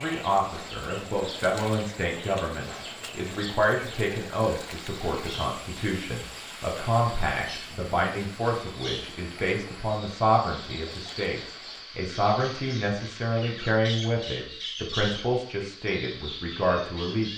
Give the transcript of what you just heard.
Every officer of both federal and state governments is required to take an oath to support the Constitution, a compact, the binding force of which is based upon the sovereignty of the states, a sovereignty necessarily carrying with it the principles just stated with regard to allegiance